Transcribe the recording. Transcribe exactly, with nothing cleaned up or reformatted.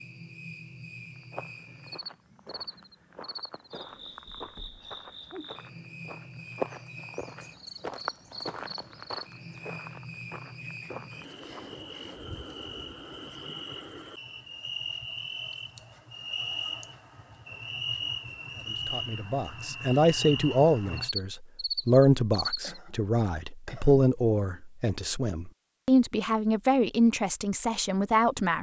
Taught me to box, and I say to all youngsters, learn to box, to ride, to pull an oar, and to swim. Seem to be having a very interesting session without marriage.